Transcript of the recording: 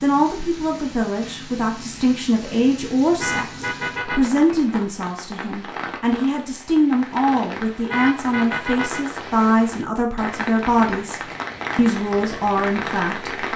Then all the people of the village, without distinction of age or sex, presented themselves to him, and he had to sting them all with the ants on their faces, thighs, and other parts of their bodies. These rules are, in fact,